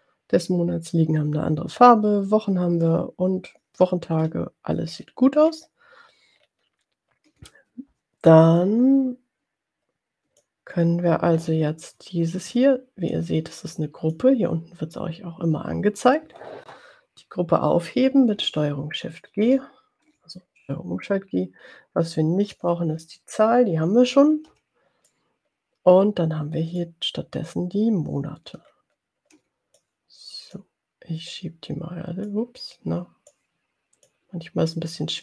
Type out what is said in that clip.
des Monats liegen, haben eine andere Farbe, Wochen haben wir und Wochentage. Alles sieht gut aus. Dann können wir also jetzt dieses hier, wie ihr seht, das ist eine Gruppe. Hier unten wird es euch auch immer angezeigt. Die Gruppe aufheben mit STRG, also STRG. Was wir nicht brauchen, ist die Zahl, die haben wir schon. Und dann haben wir hier stattdessen die Monate. So, ich schiebe die mal. Ups, na. Manchmal ist es ein bisschen schwierig.